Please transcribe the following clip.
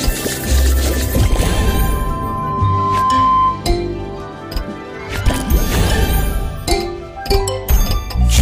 (no speech)